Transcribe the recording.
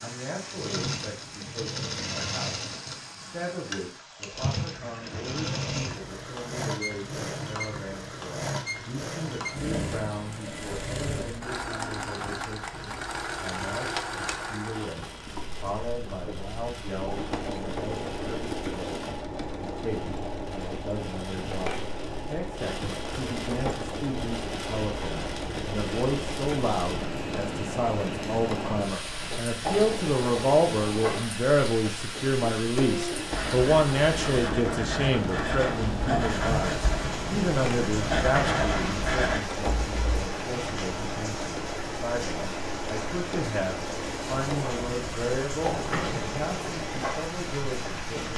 I naturally expect to be taken to my house, instead of which the Prophet ordered people to throw me away from the caravan, reaching the clear ground before any English overtook me. I marched a feet away, followed by loud yells from the whole and taken by a dozen other dogs. Next second, he began to speak into the telephone in a voice so loud as to silence all the clamor. An appeal to the revolver will invariably secure my release, for one naturally gets ashamed of threatening people's lives, even under the exasperating circumstances of enforceable detention. Besides, I quickly have, finding the road variable, and passing through several villages